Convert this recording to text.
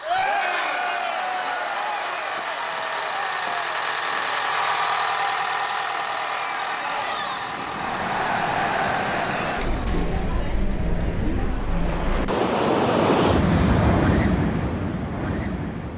(no speech)